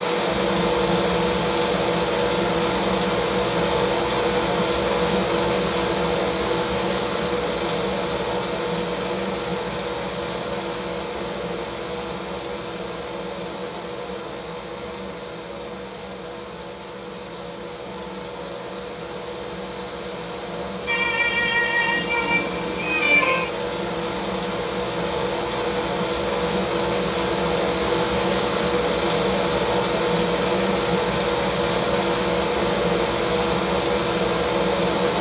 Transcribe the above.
(no speech)